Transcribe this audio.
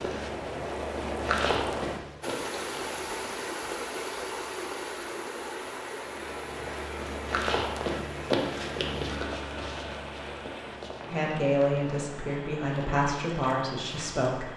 Gaily and disappeared behind a pasture bars as she spoke.